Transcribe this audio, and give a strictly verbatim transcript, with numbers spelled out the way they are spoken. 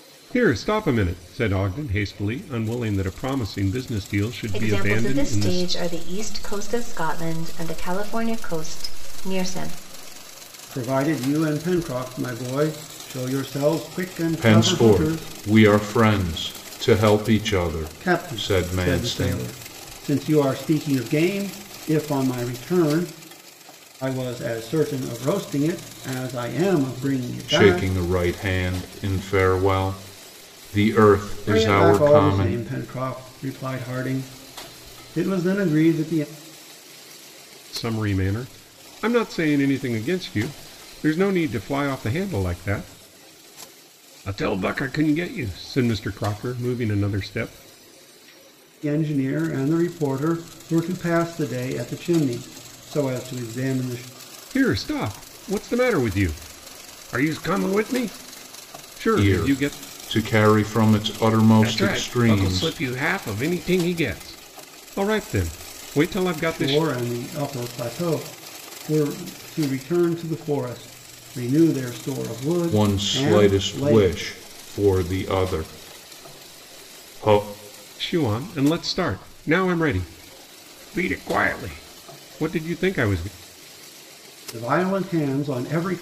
"Here, stop a minute," said Ogden hastily, unwilling that a promising business deal should be abandoned. Examples of this stage are the east coast of Scotland and the California coast near San. Provided you and Pencroft, my boy, show yourselves quick and clever hunters. We are friends, to help each other, Captain, said Manstein. Since you are speaking of game, if on my return I was as certain of roasting it as I am of bringing it back. Shaking the right hand in farewell. The earth is our common. All the same, Pencroft, replied Harding. It was then agreed that the summary manner. I'm not saying anything against you. There's no need to fly off the handle like that. I'll tell Buck I couldn't get you, said Mister Crocker, moving another step. The engineer and the reporter were to pass the day at the chimney, so as to examine the... Sh Here, stop. What's the matter with you? Are you coming with me? Sure, Here, you get... to carry from its uttermost That's right. extremes. Buck will slip you half of anything he gets. All right, then. Wait till I've got this... Shore and the upper plateau were to return to the forest, renew their store of wood, one slightest wish for the other. Ho. Chew on, and let's start. Now I'm ready. Beat it quietly. What did you think I was... The violent hands on every